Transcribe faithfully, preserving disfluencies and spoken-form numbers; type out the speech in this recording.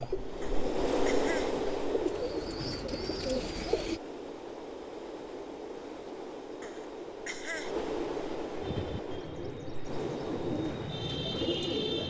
(no speech)